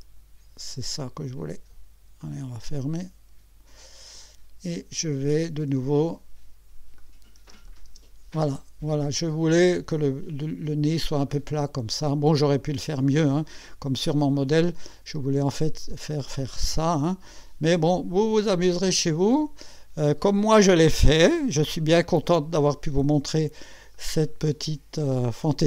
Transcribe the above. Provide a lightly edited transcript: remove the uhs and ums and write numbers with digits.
C'est ça que je voulais. Allez, on va fermer. Et je vais de nouveau... Voilà, je voulais que le nez soit un peu plat comme ça. Bon, j'aurais pu le faire mieux, hein, comme sur mon modèle. Je voulais en fait faire ça. Hein. Mais bon, vous vous amuserez chez vous. Comme moi, je l'ai fait. Je suis bien contente d'avoir pu vous montrer cette petite fantaisie.